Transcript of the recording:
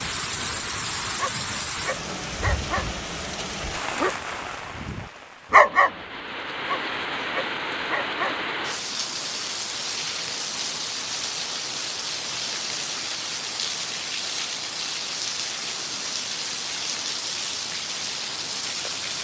(no speech)